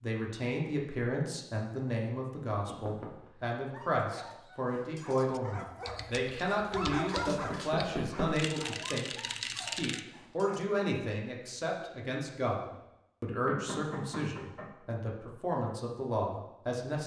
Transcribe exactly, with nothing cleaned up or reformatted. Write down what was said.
They retain the appearance and the name of the gospel and of Christ for a decoy only. They cannot believe that the flesh is unable to think, speak, or do anything except against God, would urge circumcision and the performance of the law as necessary.